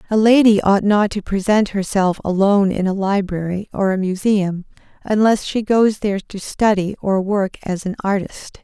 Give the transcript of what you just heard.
A lady ought not to present herself alone in a library or a museum unless she goes there to study or work as an artist.